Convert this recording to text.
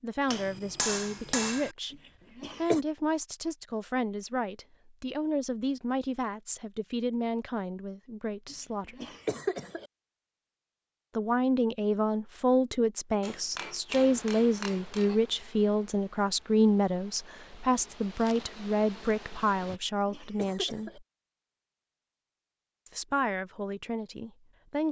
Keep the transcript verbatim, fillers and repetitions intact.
The founder of this brewery became rich, and if my statistical friend is right, the owners of these mighty vats have defeated mankind with great slaughter. The winding Avon, full to its banks, strays lazily through rich fields and across green meadows, past the bright red brick pile of Charlton Mansion, the spire of Holy Trinity, then